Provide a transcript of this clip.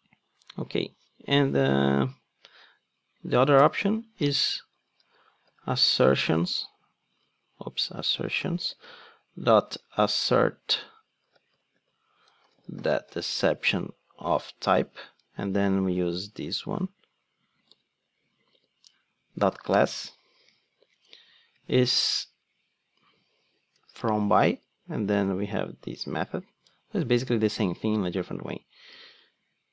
Okay, and the other option is assertions. Assertions dot assert that exception of type, and then we use this one dot class is from by, and then we have this method. It's basically the same thing in a different way.